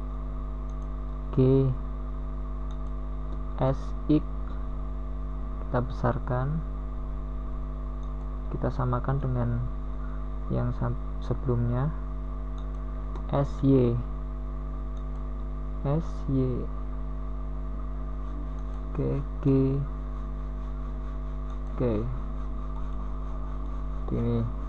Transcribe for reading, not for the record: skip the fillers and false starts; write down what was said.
GSX kita besarkan, kita samakan dengan yang sebelumnya. SY Oke, ini